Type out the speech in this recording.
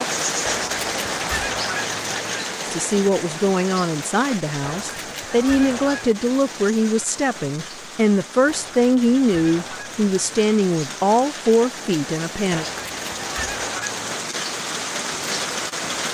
To see what was going on inside the house, that he neglected to look where he was stepping, and the first thing he knew, he was standing with all 4 feet in a panic.